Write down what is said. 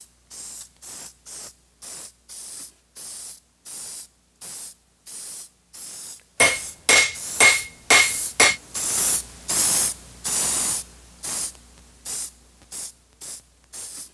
(no speech)